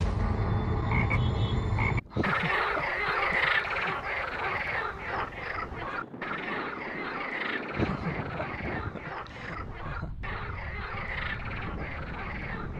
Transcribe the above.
(no speech)